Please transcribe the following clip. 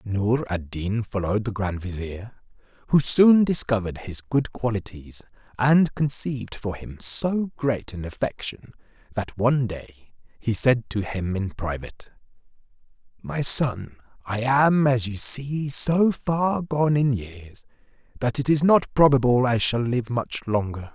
Nur ad-Din followed the Grand Vizier, who soon discovered his good qualities and conceived for him so great an affection that one day he said to him in private, "My son, I am, as you see, so far gone in years that it is not probable I shall live much longer.